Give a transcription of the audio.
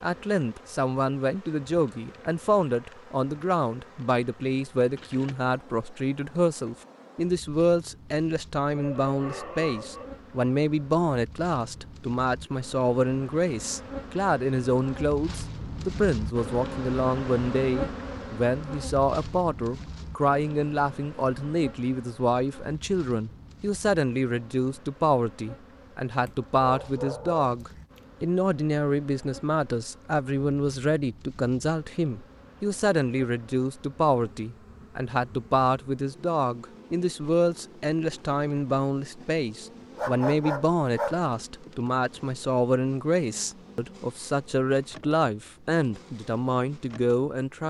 At length, someone went to the jogi and found it on the ground by the place where the queen had prostrated herself. In this world's endless time and boundless space, one may be born at last to match my sovereign grace. Clad in his own clothes, the prince was walking along one day when he saw a potter crying and laughing alternately with his wife and children. He was suddenly reduced to poverty and had to part with his dog. In ordinary business matters, everyone was ready to consult him. He was suddenly reduced to poverty and had to part with his dog. In this world's endless time and boundless space, one may be born at last to match my sovereign grace. Of such a wretched life, and determined to go and try